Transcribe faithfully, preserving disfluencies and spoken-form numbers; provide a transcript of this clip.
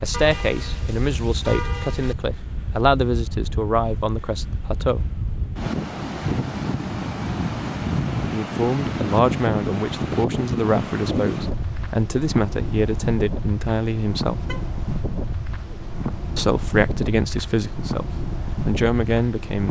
A staircase, in a miserable state, cut in the cliff, allowed the visitors to arrive on the crest of the plateau. He had formed a large mound on which the portions of the raft were disposed, and to this matter he had attended entirely himself. Self reacted against his physical self, and Joe McGann became